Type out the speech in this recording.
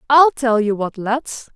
I'll tell you what, lads.